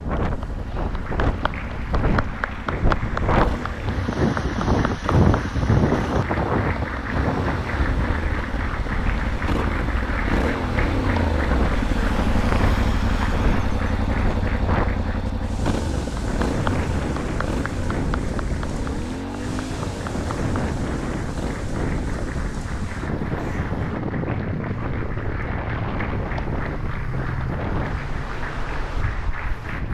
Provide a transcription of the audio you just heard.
(no speech)